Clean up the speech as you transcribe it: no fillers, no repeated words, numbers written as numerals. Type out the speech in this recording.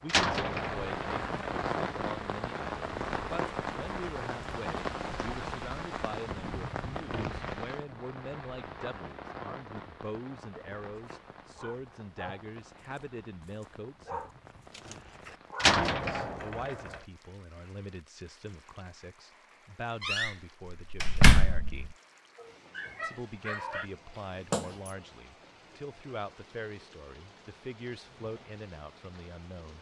We considered the voyage a long many, but when we were halfway, we were surrounded by a number of canoes, wherein were men like devils, armed with bows and arrows, swords and daggers, habited in mail coats. The wisest people in our limited system of classics bowed down before the Egyptian hierarchy. The principle begins to be applied more largely, till throughout the fairy story, the figures float in and out from the unknown,